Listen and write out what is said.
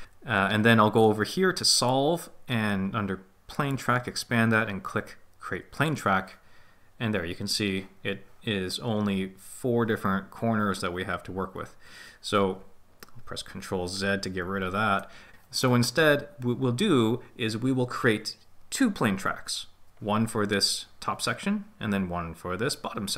And then I'll go over here to solve, and under plane track, expand that and click create plane track. And there you can see it is only 4 different corners that we have to work with. So I'll press Control Z to get rid of that. So instead, what we'll do is we will create 2 plane tracks, one for this top section and then one for this bottom section.